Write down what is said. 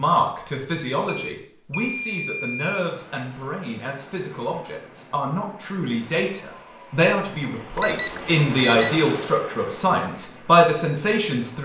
Mark to physiology, we see that the nerves and brain as physical objects are not truly data. They are to be replaced, in the ideal structure of science, by the sensations through